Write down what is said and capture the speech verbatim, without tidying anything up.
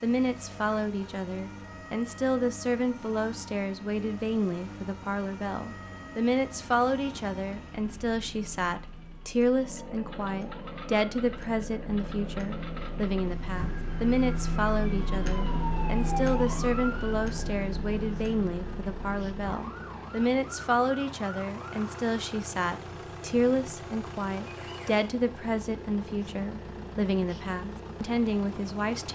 The minutes followed each other, and still the servant below stairs waited vainly for the parlor bell. The minutes followed each other, and still she sat, tearless and quiet, dead to the present and the future, living in the past. The minutes followed each other, and still the servant below stairs waited vainly for the parlor bell. The minutes followed each other, and still she sat, tearless and quiet, dead to the present and the future, living in the past. Contending with his wife's